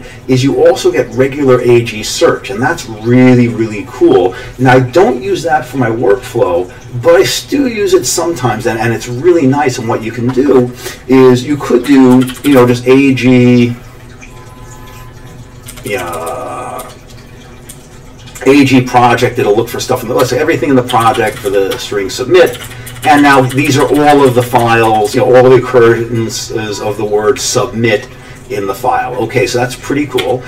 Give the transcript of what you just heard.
is you also get regular AG search, and that's really, really cool. Now, I don't use that for my workflow, but I still use it sometimes, and it's really nice. And what you can do is you could do, you know, just AG, AG project. It'll look for stuff in the, let's say everything in the project for the string submit. And now these are all of the files, you know, all of the occurrences of the word submit in the file. Okay, so that's pretty cool.